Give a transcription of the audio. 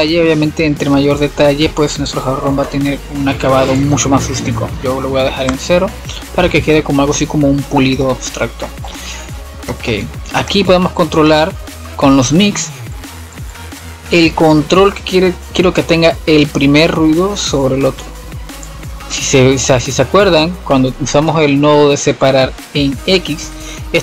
Obviamente entre mayor detalle pues nuestro jarrón va a tener un acabado mucho más rústico. Yo lo voy a dejar en 0 para que quede como algo así como un pulido abstracto. Ok, aquí podemos controlar con los mix el control que quiero que tenga el primer ruido sobre el otro. Si se acuerdan, cuando usamos el nodo de separar en X,